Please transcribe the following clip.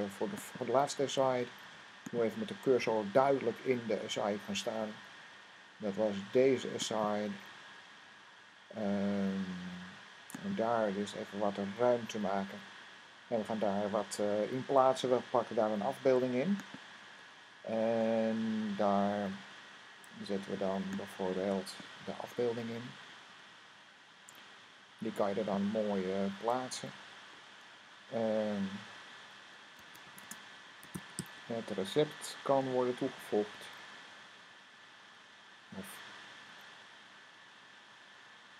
voor de laatste aside. Ik moet even met de cursor duidelijk in de aside gaan staan. Dat was deze aside. En daar dus even wat ruimte maken. En we gaan daar wat in plaatsen. We pakken daar een afbeelding in. En daar zetten we dan bijvoorbeeld de afbeelding in. Die kan je er dan mooi plaatsen. Het recept kan worden toegevoegd.